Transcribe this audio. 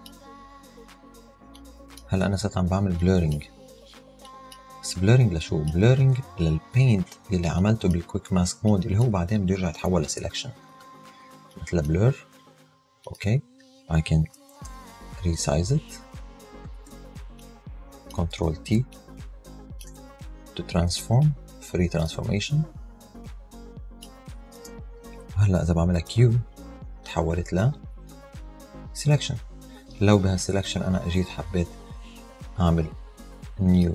هلا انا صرت عم بعمل بلورينج، بس بلورينج لشو؟ بلورينج للبينت اللي عملته بالكويك ماسك مود اللي هو بعدين بده يرجع يتحول لسelection مثل بلور. اوكي I can resize it Ctrl T to transform free transformation. هلا اذا بعملها Q تحولت ل selection. لو بهالسelection انا اجيت حبيت اعمل new